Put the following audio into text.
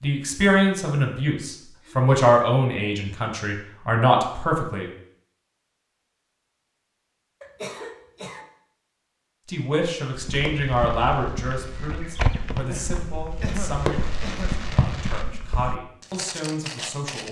The experience of an abuse from which our own age and country are not perfectly. The wish of exchanging our elaborate jurisprudence for the simple and summary term Qadi. Stones of the social